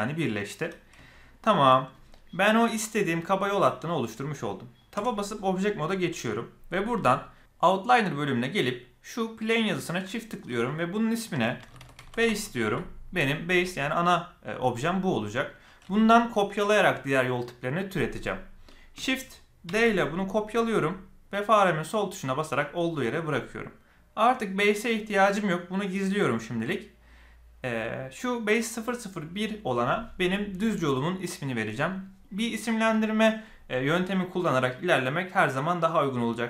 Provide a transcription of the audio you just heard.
Yani birleşti. Tamam. Ben o istediğim kaba yol hattını oluşturmuş oldum. Taba basıp Object Mode'a geçiyorum. Ve buradan Outliner bölümüne gelip şu plane yazısına çift tıklıyorum. Ve bunun ismine base diyorum. Benim base yani ana objem bu olacak. Bundan kopyalayarak diğer yol tiplerini türeteceğim. Shift D ile bunu kopyalıyorum. Ve faremin sol tuşuna basarak olduğu yere bırakıyorum. Artık base'e ihtiyacım yok. Bunu gizliyorum şimdilik. Şu base 001 olana benim düz yolumun ismini vereceğim. Bir isimlendirme yöntemi kullanarak ilerlemek her zaman daha uygun olacak.